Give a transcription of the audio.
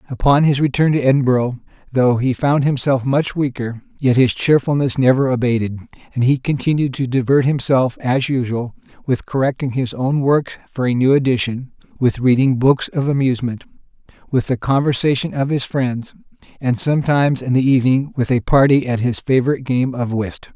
Upon his return to Edinburgh, though he found himself much weaker, yet his cheerfulness never abated, and he continued to divert himself, as usual, with correcting his own works for a new edition, with reading books of amusement, with the conversation of his friends, and sometimes in the evening with a party at his favourite game of whist.